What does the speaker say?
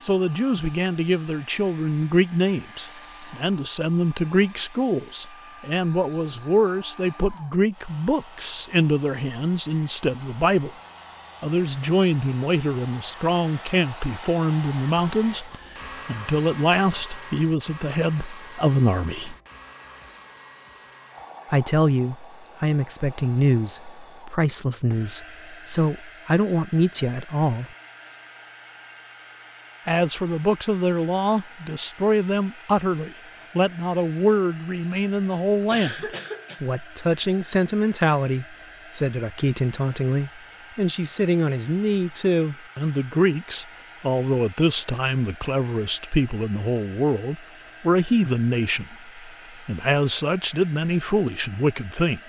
So the Jews began to give their children Greek names and to send them to Greek schools. And what was worse, they put Greek books into their hands instead of the Bible. Others joined him later in the strong camp he formed in the mountains, until at last he was at the head of an army. I tell you, I am expecting news, priceless news, so I don't want Mitya at all. As for the books of their law, destroy them utterly. Let not a word remain in the whole land. What touching sentimentality, said Rakitin tauntingly. And she's sitting on his knee, too. And the Greeks, although at this time the cleverest people in the whole world, were a heathen nation, and as such did many foolish and wicked things.